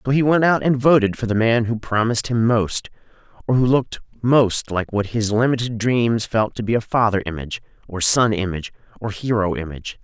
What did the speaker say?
but he went out and voted for the man who promised him most, or who looked most like what his limited dreams felt to be a father image, or son image, or hero image.